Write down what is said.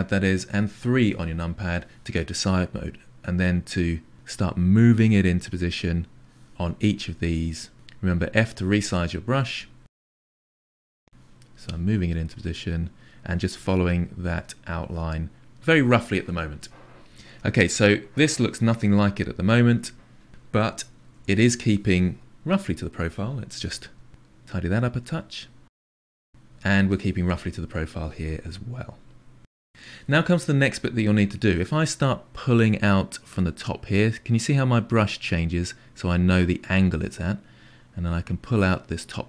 that is, and 3 on your numpad to go to side mode, and then to start moving it into position on each of these. Remember F to resize your brush. So I'm moving it into position and just following that outline very roughly at the moment. Okay, so this looks nothing like it at the moment, but it is keeping roughly to the profile. Let's just tidy that up a touch. And we're keeping roughly to the profile here as well. Now comes the next bit that you'll need to do. If I start pulling out from the top here, can you see how my brush changes so I know the angle it's at? And then I can pull out this top